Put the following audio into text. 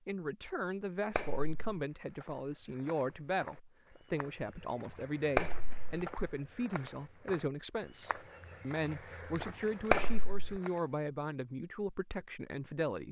In return, the vassal or incumbent had to follow the seigneur to battle, a thing which happened almost every day, and equip and feed himself at his own expense. Men were secured to a chief or seigneur by a bond of mutual protection and fidelity.